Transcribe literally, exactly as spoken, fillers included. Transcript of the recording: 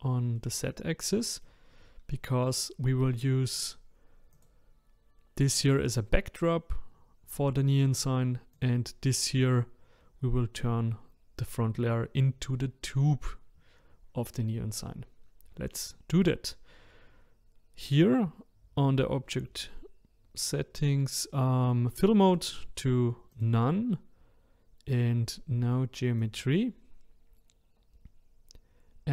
on the z-axis, because we will use this here as a backdrop for the neon sign, and this here we will turn the front layer into the tube of the neon sign. Let's do that. Here on the object settings, um, fill mode to none, and now geometry.